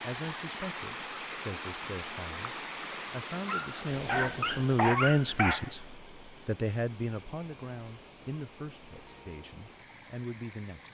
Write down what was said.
As I suspected, says this close follower, I found that the snails were of a familiar land species, that they had been upon the ground in the first place, and would be the next